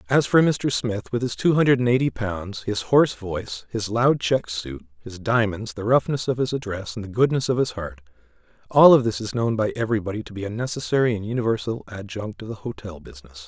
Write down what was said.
As for Mr. Smith, with his 280 pounds, his hoarse voice, his loud check suit, his diamonds, the roughness of his address, and the goodness of his heart, all of this is known by everybody to be a necessary and universal adjunct of the hotel business.